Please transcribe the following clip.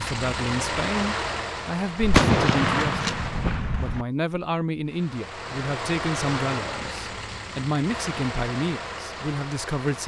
For battle in Spain, I have been defeated in Trieste, but my naval army in India will have taken some galleons, and my Mexican pioneers will have discovered